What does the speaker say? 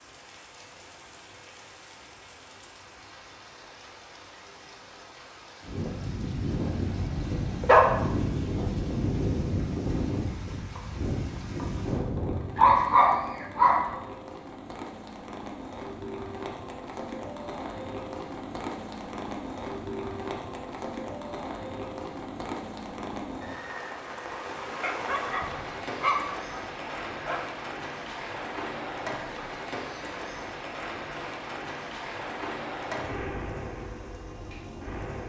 (no speech)